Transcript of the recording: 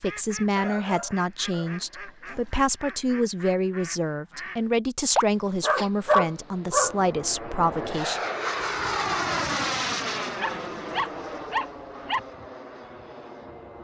Fix's manner had not changed, but Passepartout was very reserved and ready to strangle his former friend on the slightest provocation.